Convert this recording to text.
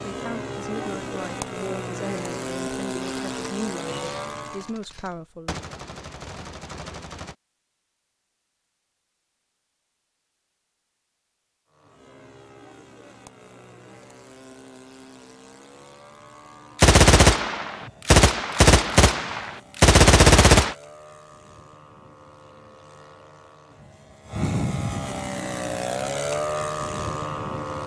The Count is midnight light to ward his enemies from intending to attack his new lord. He is most powerful.